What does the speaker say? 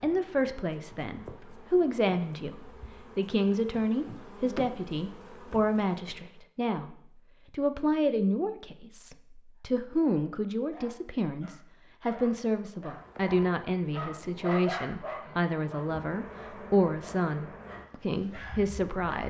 In the first place, then, who examined you? The king's attorney, his deputy, or a magistrate? Now, to apply it in your case, to whom could your disappearance have been serviceable? I do not envy his situation, either as a lover or a son. His surprise